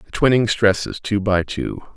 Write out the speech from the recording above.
The twinning stresses 2 by 2.